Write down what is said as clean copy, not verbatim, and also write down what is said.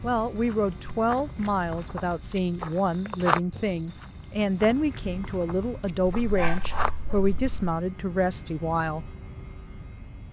Well, we rode 12 miles without seeing one living thing, and then we came to a little adobe ranch where we dismounted to rest a while.